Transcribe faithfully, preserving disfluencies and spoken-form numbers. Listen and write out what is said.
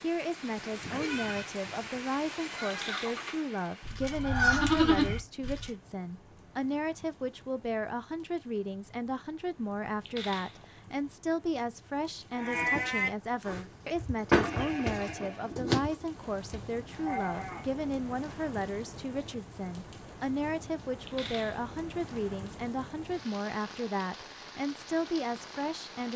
Here is Meta's own narrative of the rise and course of their true love, given in one of her letters to Richardson, a narrative which will bear a hundred readings and a hundred more after that, and still be as fresh and as touching as ever. Here is Meta's own narrative of the rise and course of their true love, given in one of her letters to Richardson, a narrative which will bear a hundred readings and a hundred more after that, and still be as fresh and